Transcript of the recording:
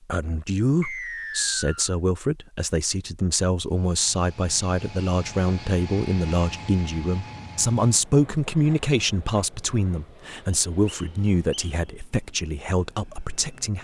"And you?" said Sir Wilfrid, as they seated themselves almost side by side at the large round table in the large dingy room. Some unspoken communication passed between them, and Sir Wilfrid knew that he had effectually held up a protecting